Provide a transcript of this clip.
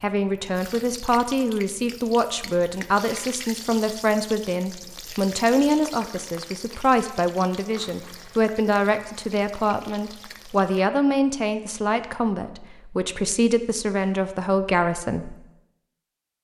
Having returned with his party, who received the watchword and other assistance from their friends within, Montoni and his officers were surprised by one division, who had been directed to their apartment, while the other maintained the slight combat which preceded the surrender of the whole garrison.